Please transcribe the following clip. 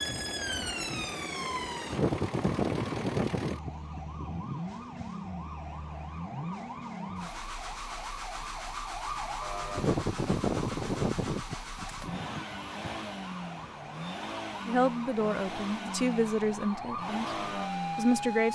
He held the door open. 2 visitors entered. Was Mr. Graves